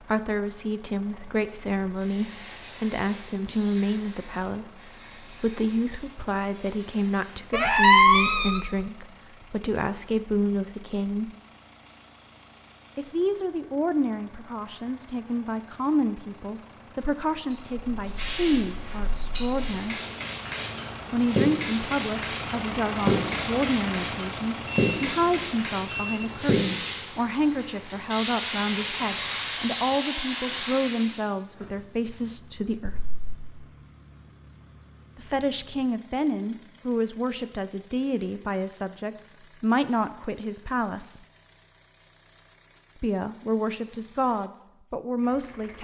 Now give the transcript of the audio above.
Arthur received him with great ceremony, and asked him to remain at the palace, but the youth replied that he came not to consume meat and drink, but to ask a boon of the king. If these are the ordinary precautions taken by common people, the precautions taken by kings are extraordinary. When he drinks in public, as he does on extraordinary occasions, he hides himself behind a curtain, or handkerchiefs are held up round his head, and all the people throw themselves with their faces to the earth. The fetish king of Benin, who was worshipped as a deity by his subjects, might not quit his palace. Nubia were worshipped as gods, but were mostly